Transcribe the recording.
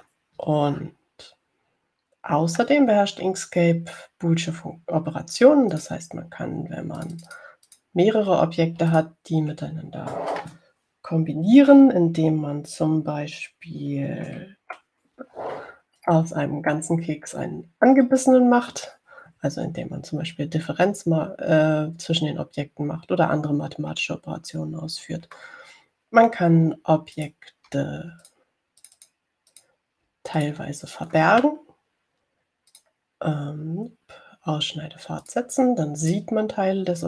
Und außerdem beherrscht Inkscape boolsche Operationen. Das heißt, man kann, wenn man mehrere Objekte hat, die miteinander kombinieren, indem man zum Beispiel aus einem ganzen Keks einen angebissenen macht, also indem man zum Beispiel Differenz zwischen den Objekten macht oder andere mathematische Operationen ausführt. Man kann Objekte teilweise verbergen, Ausschneide fortsetzen, dann sieht man Teile des